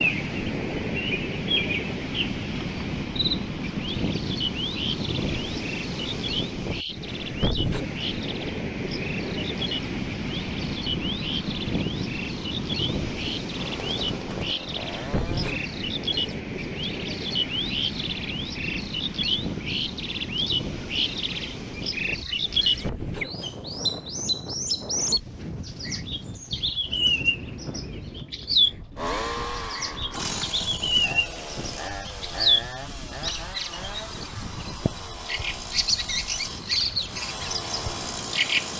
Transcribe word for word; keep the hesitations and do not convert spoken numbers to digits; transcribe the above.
(no speech)